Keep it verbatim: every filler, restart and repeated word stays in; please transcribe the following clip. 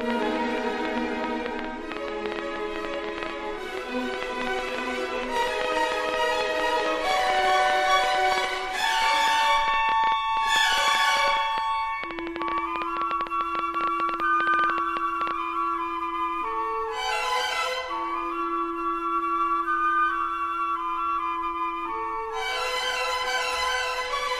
(no speech)